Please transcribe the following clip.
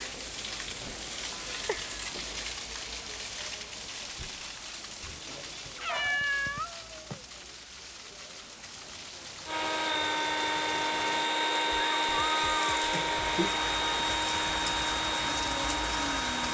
(no speech)